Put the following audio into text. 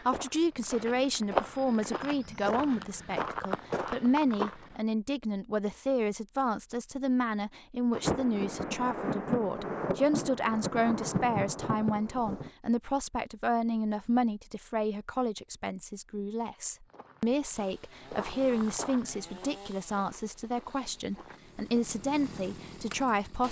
After due consideration the performers agreed to go on with the spectacle, but many and indignant were the theories advanced as to the manner in which the news had travelled abroad. She understood Anne's growing despair as time went on, and the prospect of earning enough money to defray her college expenses grew less. For the mere sake of hearing the Sphinx's ridiculous answers to their questions, and incidentally to try if possible